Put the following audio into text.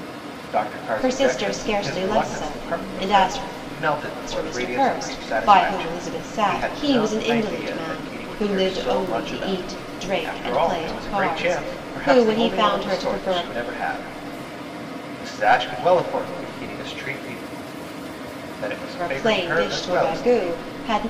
Her sister scarcely less so, and as for Mr. Hurst, by whom Elizabeth sat, he was an indolent man, who lived only to eat, drink, and play at cards, who, when he found her to prefer... never have. Mrs. Ashe could well afford communicating this treat people. That it was her plain dish to ragout had